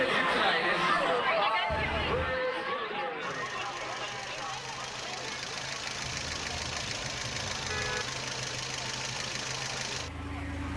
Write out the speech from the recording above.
(no speech)